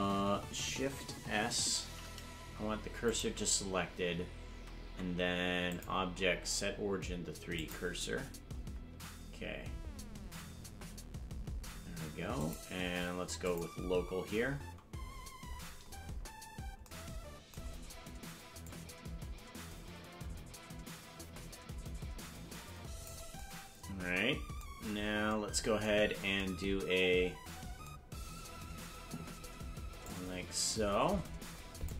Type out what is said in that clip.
Shift S. I want the cursor to selected, and then object set origin to 3 cursor. Okay. There we go. And let's go with local here. Alright, now let's go ahead and do a like so.